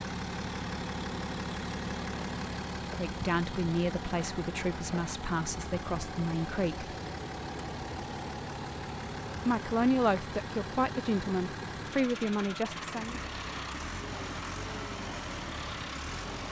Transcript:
quick down to be near the place where the troopers must pass as they cross the main creek. My colonial oath that you're quite the gentleman, free with your money just the same.